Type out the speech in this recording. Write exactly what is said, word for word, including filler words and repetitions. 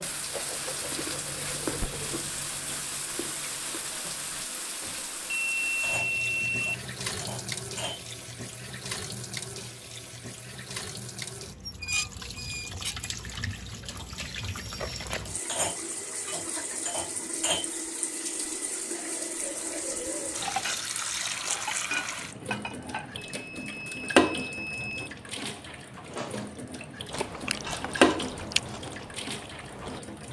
(no speech)